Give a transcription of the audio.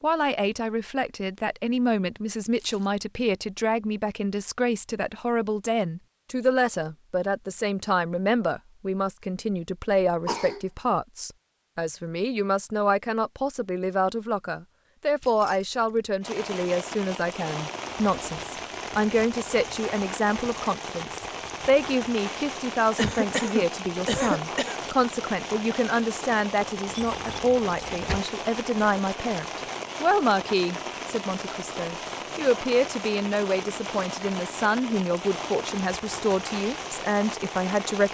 While I ate, I reflected that any moment Mrs. Mitchell might appear to drag me back in disgrace to that horrible den. To the letter, but at the same time, remember, we must continue to play our respective parts. As for me, you must know I cannot possibly live out of Lucca. Therefore, I shall return to Italy as soon as I can. Nonsense. I'm going to set you an example of confidence. They give me 50,000 francs a year to be your son. Consequently, you can understand that it is not at all likely I shall ever deny my parent. Well, Marquis, said Monte Cristo, you appear to be in no way disappointed in the son whom your good fortune has restored to you, and if I had to recommend